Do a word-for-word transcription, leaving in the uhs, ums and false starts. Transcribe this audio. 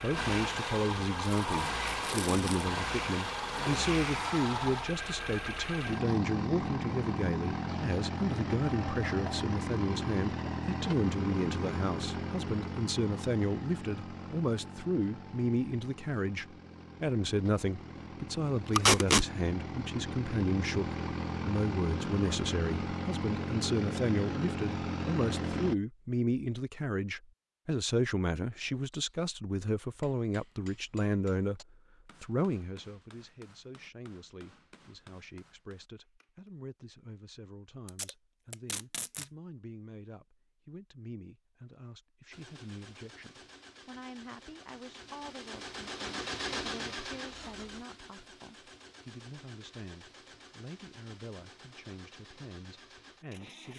Both managed to follow his example, to the wonderment of the footman, and saw the three who had just escaped a terrible danger walking together gaily, as, under the guiding pressure of Sir Nathaniel's hand, they turned to re-enter the house. Husband and Sir Nathaniel lifted, almost threw, Mimi into the carriage. Adam said nothing, but silently held out his hand, which his companion shook. No words were necessary. Husband and Sir Nathaniel lifted, almost threw, Mimi into the carriage. As a social matter, she was disgusted with her for following up the rich landowner. Throwing herself at his head so shamelessly, was how she expressed it. Adam read this over several times, and then, his mind being made up, he went to Mimi and asked if she had any objection. When I am happy, I wish all the world to be free, but it appears that is not possible. He did not understand. Lady Arabella had changed her plans, and, for the